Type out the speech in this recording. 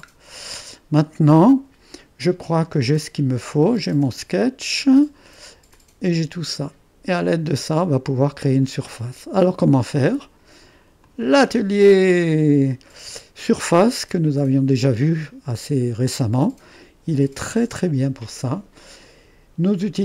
Maintenant, je crois que j'ai ce qu'il me faut. J'ai mon sketch et j'ai tout ça. Et à l'aide de ça, on va pouvoir créer une surface. Alors, comment faire? L'atelier surface que nous avions déjà vu assez récemment, il est très très bien pour ça. Nous utilisons